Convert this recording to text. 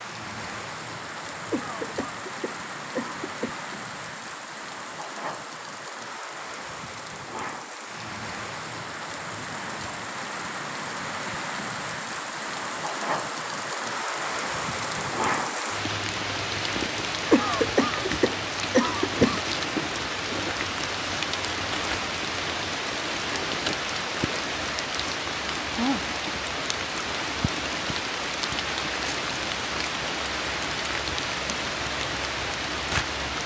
(no speech)